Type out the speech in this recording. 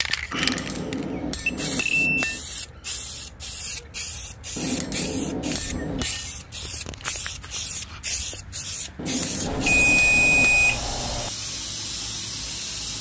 (no speech)